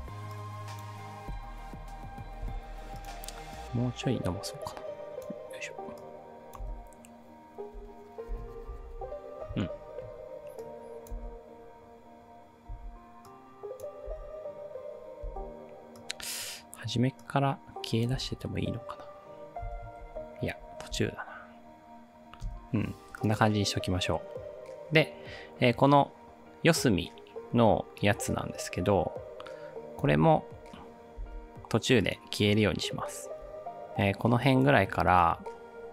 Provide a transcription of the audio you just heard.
もうちょい伸ばそうかな。よいしょ。うん。初めから消え出しててもいいのかな。いや、途中だな。うん。こんな感じにしときましょう。で、この四隅のやつなんですけど、これも途中で消えるようにします。この辺ぐらいから